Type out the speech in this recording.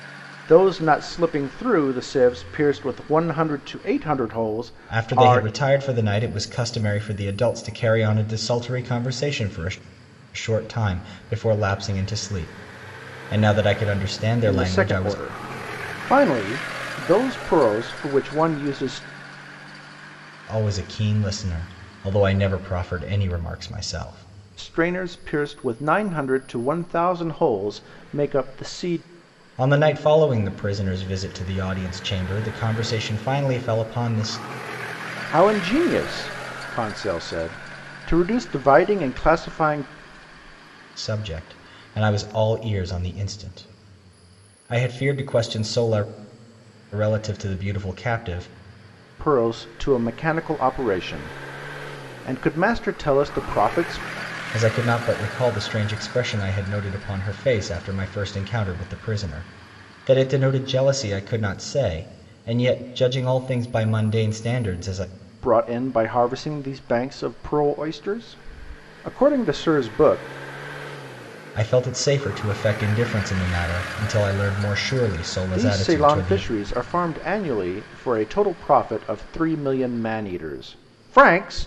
Those not slipping through the sieves pierced with 100 to 800 holes. After they had retired for the night, it was customary for the adults to carry on a desultory conversation for a short time before lapsing into sleep. And now that I could understand their language, I was... Finally, those puros for which one uses... Always a keen listener, although I never proffered any remarks myself. Strainers pierced with 900 to 1,000 holes make up the seed. On the night following the prisoner's visit to the audience chamber, the conversation finally fell upon this... How ingenious, Conseil said, to reduce dividing and classifying... subject, and I was all ears on the instant. I had feared to question Sola relative to the beautiful captive, Puros, to a mechanical operation. And could Master tell us the profits? As I could not but recall the strange expression I had noted upon her face after my first encounter with the prisoner. That it denoted jealousy I could not say, and yet, judging all things by mundane standards as I... Brought in by harvesting these banks of pearl oysters? According to Sir's book, I felt it safer to affect indifference in the matter until I learned more surely Sola's attitude. These Ceylon fisheries are farmed annually for a total profit of 3 million man-eaters. Francs!